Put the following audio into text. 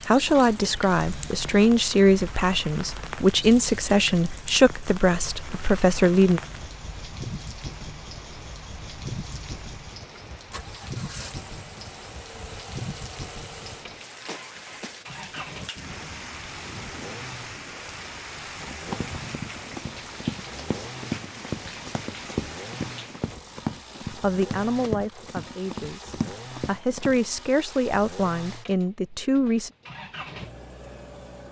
How shall I describe the strange series of passions which in succession shook the breast of Professor Lieden? Of the animal life of ages, a history scarcely outlined in the two recent